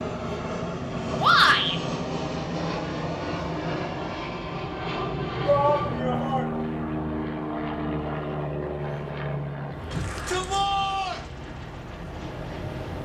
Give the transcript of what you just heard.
Why? Come on!